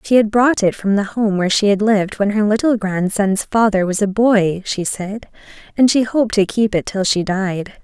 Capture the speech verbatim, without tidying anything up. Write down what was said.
She had brought it from the home where she had lived when her little grandson's father was a boy, she said, and she hoped to keep it till she died.